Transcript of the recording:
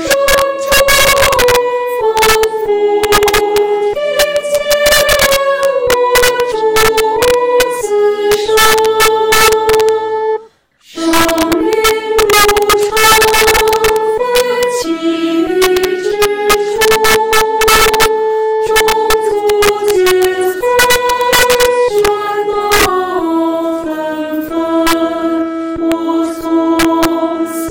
(no speech)